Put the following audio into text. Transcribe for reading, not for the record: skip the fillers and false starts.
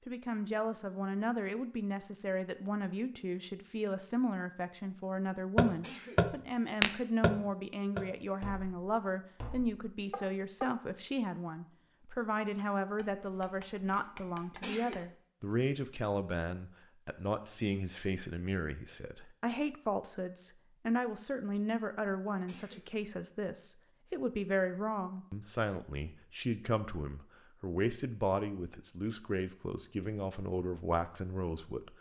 To become jealous of one another, it would be necessary that one of you two should feel a similar affection for another woman. But M.M. could no more be angry at your having a lover than you could be so yourself if she had one, provided, however, that the lover should not belong to the other. The rage of Caliban at not seeing his face in a mirror, he said, I hate falsehoods, and I will certainly never utter one in such a case as this. It would be very wrong. Silently she had come to him, her wasted body with its loose grave clothes giving off an odor of wax and rosewood,